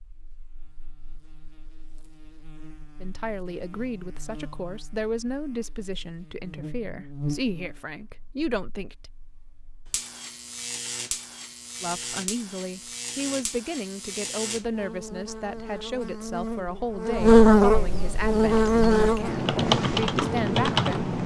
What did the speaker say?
Entirely agreed with such a course, there was no disposition to interfere. "See here, Frank, you don't think laughed uneasily. He was beginning to get over the nervousness that had showed itself for a whole day following his advent into the camp. Agreed to stand back then.